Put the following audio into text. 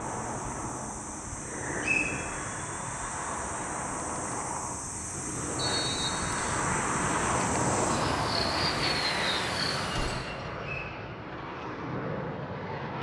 (no speech)